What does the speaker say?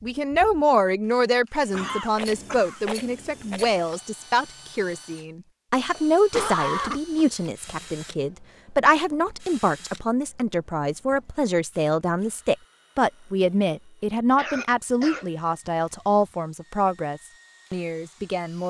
We can no more ignore their presence upon this boat than we can expect whales to spout kerosene. I have no desire to be mutinous, Captain Kidd, but I have not embarked upon this enterprise for a pleasure sail down the Styx. But, we admit, it had not been absolutely hostile to all forms of progress. Began more